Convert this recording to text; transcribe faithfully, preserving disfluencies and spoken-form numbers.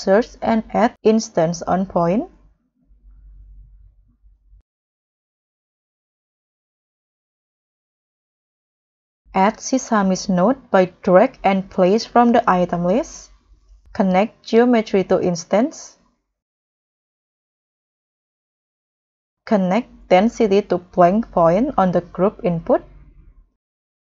search and add instance on point. Add Sysamis node by drag and place from the item list. Connect geometry to instance. Connect density to blank point on the group input.